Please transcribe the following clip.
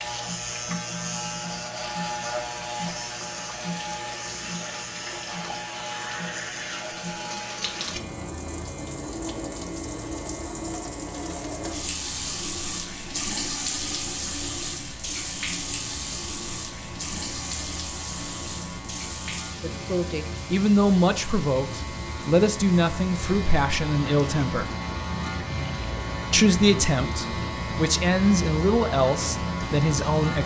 Even though much provoked, let us do nothing through passion and ill temper. Choose the attempt, which ends in little else than his own